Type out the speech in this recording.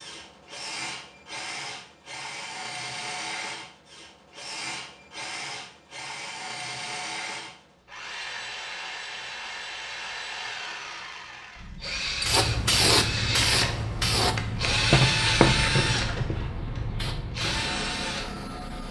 (no speech)